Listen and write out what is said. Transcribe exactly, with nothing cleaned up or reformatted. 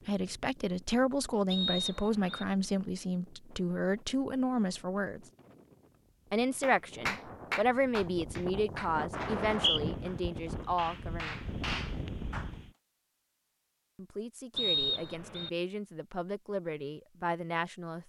I had expected a terrible scolding, but I suppose my crime simply seemed to her too enormous for words. An insurrection, whatever may be its immediate cause, eventually endangers all government. Complete security against invasions of the public liberty by the national authorities.